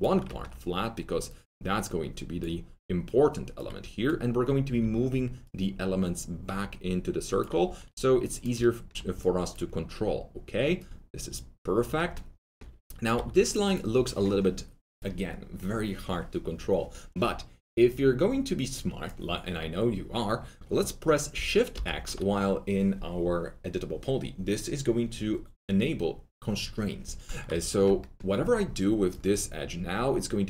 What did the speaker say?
one part flat, because that's going to be the important element here, and we're going to be moving the elements back into the circle, so it's easier for us to control. Okay, this is perfect. Now this line looks a little bit, again, very hard to control, but if you're going to be smart, and I know you are, let's press Shift X while in our editable poly. This is going to enable constraints. So whatever I do with this edge now, it's going